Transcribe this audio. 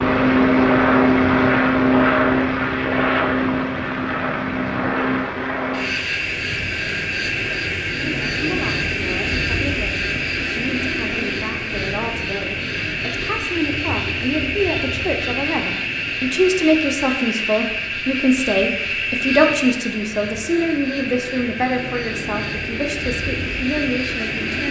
Talking about food, have you heard? She needs to have any laughter at all today. It's past 9 o'clock, and we'll be at the church at 11. You choose to make yourself useful, you can stay. If you don't choose to do so, the sooner you leave this room, the better for yourself. If you wish to escape the humiliation of being turned